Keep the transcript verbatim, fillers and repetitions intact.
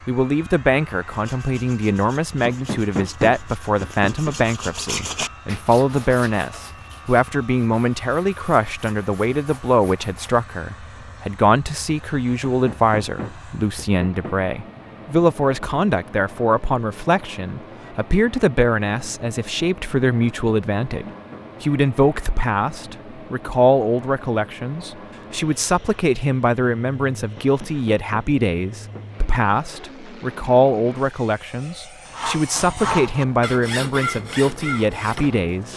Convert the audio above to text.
We will leave the banker contemplating the enormous magnitude of his debt before the phantom of bankruptcy, and follow the Baroness, who after being momentarily crushed under the weight of the blow which had struck her, had gone to seek her usual advisor, Lucien Debray. Villefort's conduct, therefore, upon reflection, appeared to the Baroness as if shaped for their mutual advantage. He would invoke the past, recall old recollections. She would supplicate him by the remembrance of guilty yet happy days. The past, recall old recollections. She would supplicate him by the remembrance of guilty yet happy days.